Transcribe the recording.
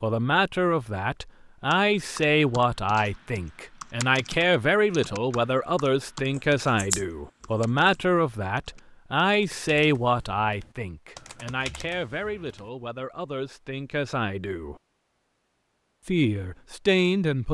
For the matter of that, I say what I think, and I care very little whether others think as I do. For the matter of that, I say what I think, and I care very little whether others think as I do. Fear, stained and